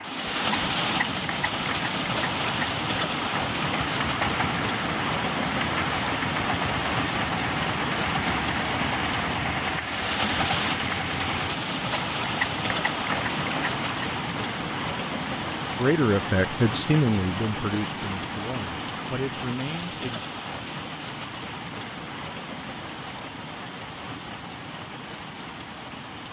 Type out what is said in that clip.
Greater effect had seemingly been produced beneath the water, but its remains